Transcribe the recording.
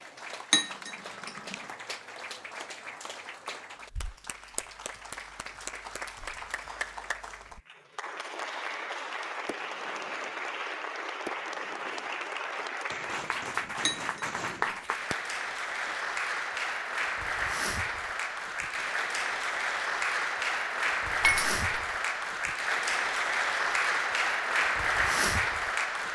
(no speech)